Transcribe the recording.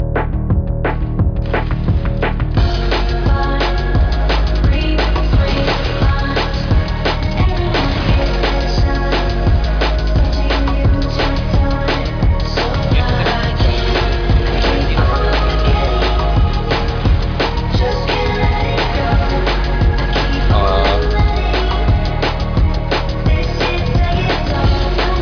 (no speech)